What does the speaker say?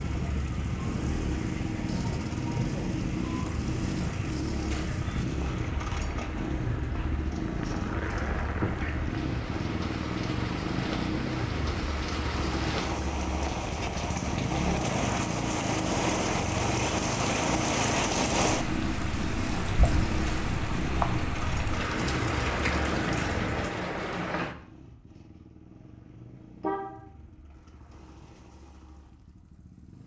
(no speech)